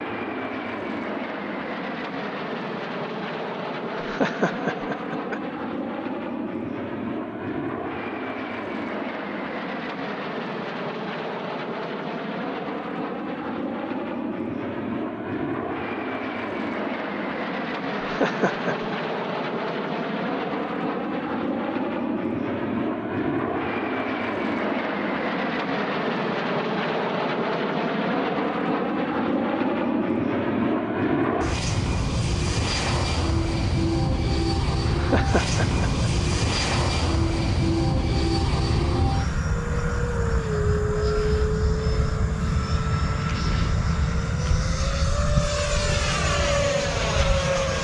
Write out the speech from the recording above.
(no speech)